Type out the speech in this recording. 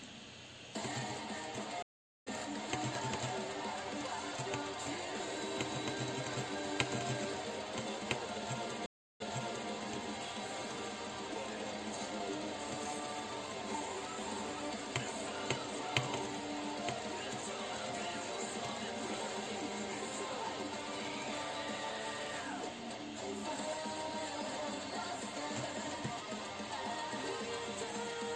(no speech)